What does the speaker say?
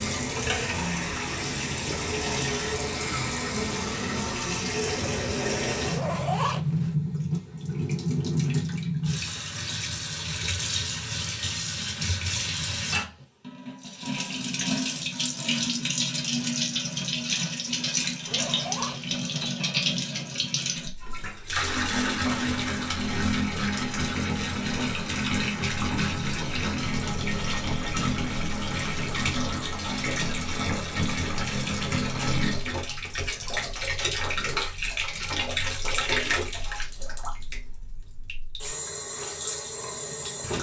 (no speech)